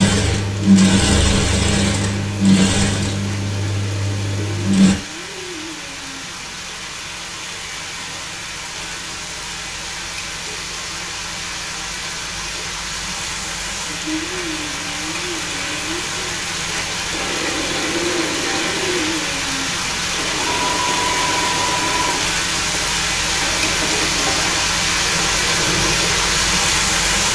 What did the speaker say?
(no speech)